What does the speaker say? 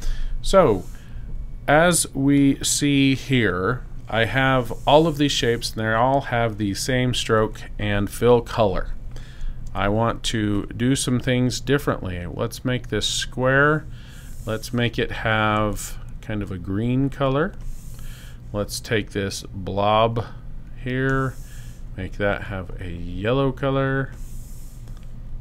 So, as we see here, I have all of these shapes and they all have the same stroke and fill color. I want to do some things differently. Let's make this square. Let's make it have kind of a green color. Let's take this blob here, make that have a yellow color.